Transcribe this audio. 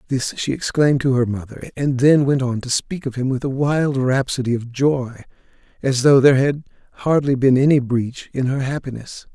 This she exclaimed to her mother, and then went on to speak of him with a wild rhapsody of joy, as though there had hardly been any breach in her happiness.